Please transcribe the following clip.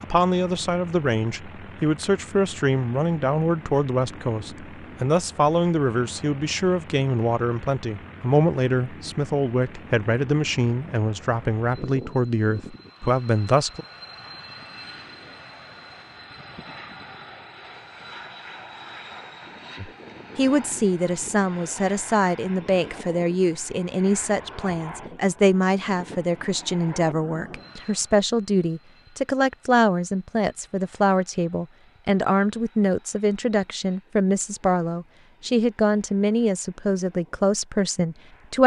Upon the other side of the range, he would search for a stream running downward toward the west coast, and thus following the rivers he would be sure of game and water in plenty. A moment later, Smith Oldwick had righted the machine and was dropping rapidly toward the earth, to have been thus he would see that a sum was set aside in the bank for their use in any such plans as they might have for their Christian Endeavor work. Her special duty to collect flowers and plants for the flower table, and armed with notes of introduction from Mrs. Barlow, she had gone to many a supposedly close person